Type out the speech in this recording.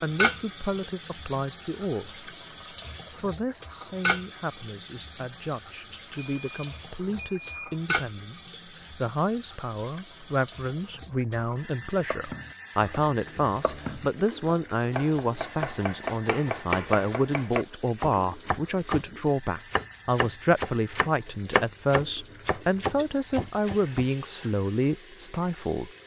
and this superlative applies to all. For this same happiness is adjudged to be the completest independence, the highest power, reverence, renown, and pleasure. I found it fast, but this one I knew was fastened on the inside by a wooden bolt or bar, which I could draw back. I was dreadfully frightened at first, and felt as if I were being slowly stifled.